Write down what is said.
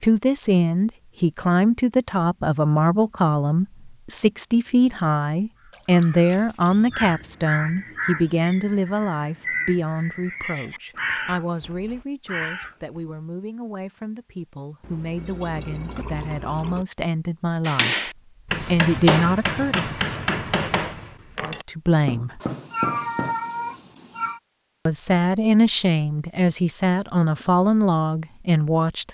To this end he climbed to the top of a marble column 60 feet high, and there on the capstone he began to live a life beyond reproach. I was really rejoiced that we were moving away from the people who made the wagon that had almost ended my life, and it did not occur to me I was to blame. I was sad and ashamed as he sat on a fallen log and watched